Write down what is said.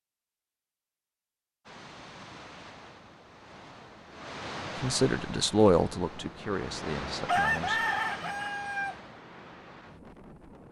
Considered it disloyal to look too curiously into such matters.